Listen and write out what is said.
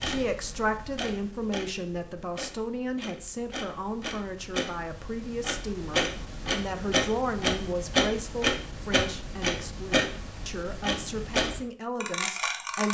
She extracted the information that the Bostonian had sent her own furniture by a previous steamer, and that her drawing room was graceful, French, and exquisite, of surpassing elegance, and